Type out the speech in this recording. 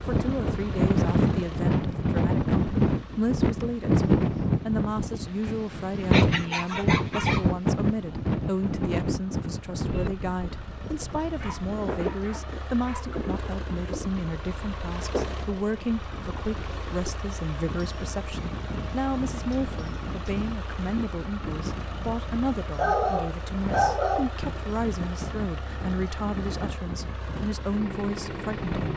For 2 or 3 days after the event of the dramatic comedy, Mliss was late at school, and the master's usual Friday afternoon ramble was for once omitted, owing to the absence of his trustworthy guide. In spite of his moral vagaries, the master could not help noticing in her different tasks the working of a quick, restless, and vigorous perception. Now Mrs. Mulford, obeying a commendable impulse, bought another doll and gave it to Mliss, who kept rising in his throat and retarded his utterance, and his own voice frightened him.